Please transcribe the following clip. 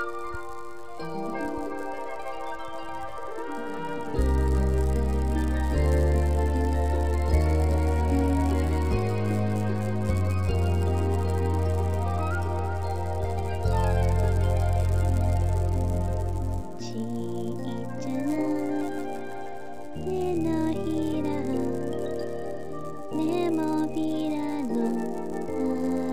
(no speech)